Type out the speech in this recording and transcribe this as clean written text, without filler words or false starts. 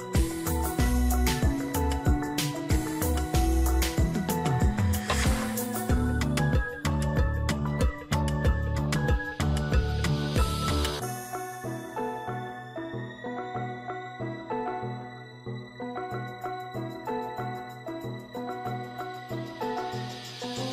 (no speech)